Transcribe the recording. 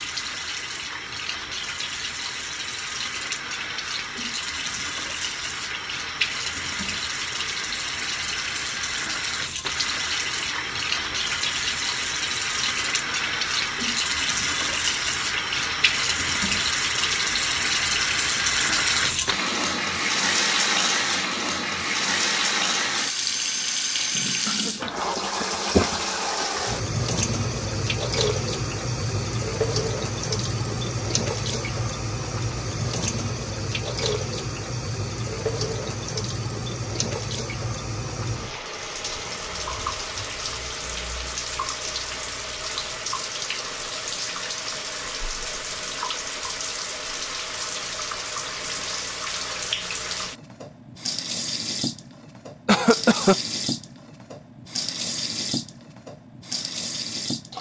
(no speech)